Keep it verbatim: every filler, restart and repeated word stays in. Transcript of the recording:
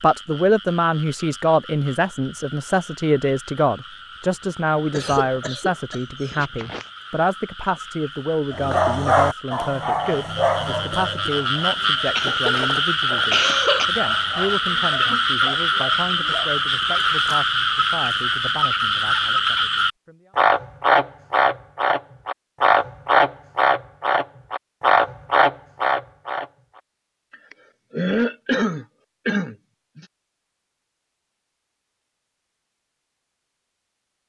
but the will of the man who sees God in his essence of necessity adheres to God, just as now we desire of necessity to be happy. But as the capacity of the will regards the universal and perfect good, this capacity is not subjected to any individual good. Again, we will contend against these evils by trying to persuade the respectable classes of society to the banishment of alcoholic beverages. From the